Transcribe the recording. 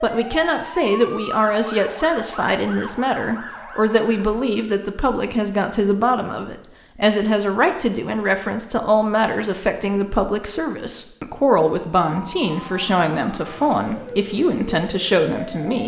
But we cannot say that we are as yet satisfied in this matter, or that we believe that the public has got to the bottom of it, as it has a right to do in reference to all matters affecting the public service. Quarrel with Bonteen for showing them to Fawn, if you intend to show them to me.